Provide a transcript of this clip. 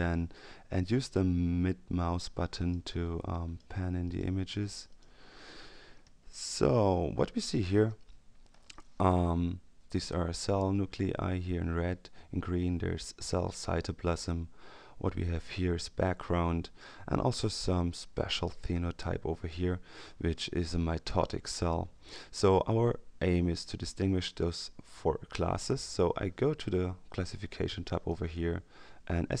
and use the mid mouse button to pan in the images. So what we see here, these are cell nuclei here in red. In green there's cell cytoplasm. What we have here is background, and also some special phenotype over here, which is a mitotic cell. So our aim is to distinguish those 4 classes. So I go to the classification tab over here, and as